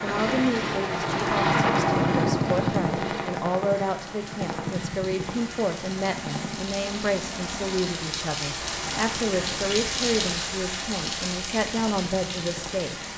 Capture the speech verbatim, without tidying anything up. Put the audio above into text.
Wild and meekly the two officers took horse forthright, and all rode out to the camp, whence Gharib came forth and met them and they embraced and saluted each other; after which Gharib carried them to his tent and they sat down on beds of the state.